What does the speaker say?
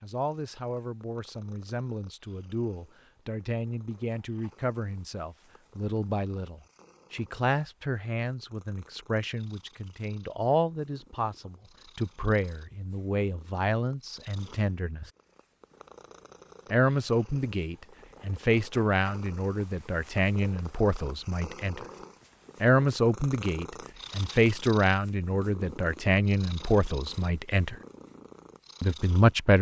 As all this, however, bore some resemblance to a duel, D'Artagnan began to recover himself, little by little. She clasped her hands with an expression which contained all that is possible to prayer in the way of violence and tenderness. Aramis opened the gate, and faced around in order that D'Artagnan and Porthos might enter. Aramis opened the gate, and faced around in order that D'Artagnan and Porthos might enter. It would have been much better